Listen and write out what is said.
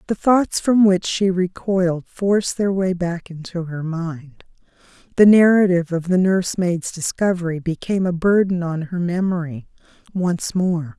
The thoughts from which she recoiled forced their way back into her mind. The narrative of the nursemaid's discovery became a burden on her memory once more.